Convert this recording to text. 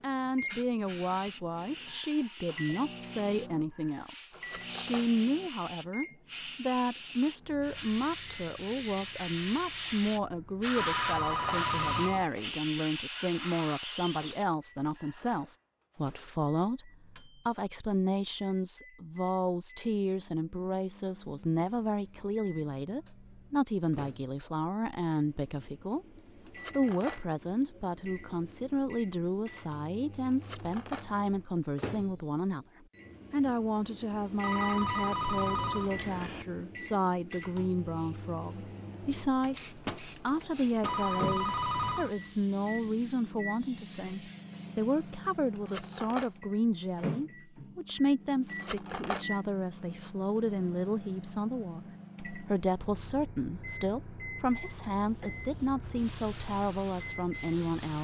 And being a wise wife, she did not say anything else. She knew, however, that Mr. Mud Turtle was a much more agreeable fellow since he had married and learned to think more of somebody else than of himself. What followed, of explanations, vows, tears, and embraces, was never very clearly related, not even by Gilliflower and Becafico, who were present, but who considerately drew aside and spent the time in conversing with one another. "And I wanted to have my own tadpoles to look after," sighed the green-brown frog. "Besides, after the eggs are laid, there is no reason for wanting to sing." They were covered with a sort of green jelly, which made them stick to each other as they floated in little heaps on the water. Her death was certain. Still, from his hands it did not seem so terrible as from anyone else.